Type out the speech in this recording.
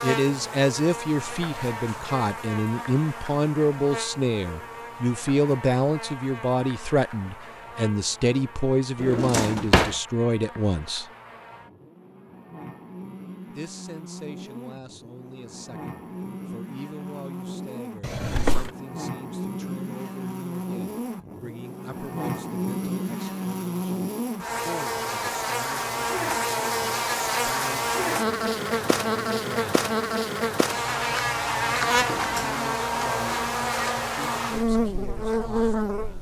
It is as if your feet had been caught in an imponderable snare. You feel the balance of your body threatened, and the steady poise of your mind is destroyed at once. This sensation lasts only a second, for even while you stagger, something seems to turn over in your head, bringing uppermost the mental exclamation.